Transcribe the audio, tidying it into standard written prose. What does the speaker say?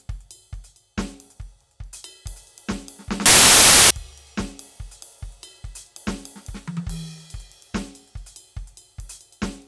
(no speech)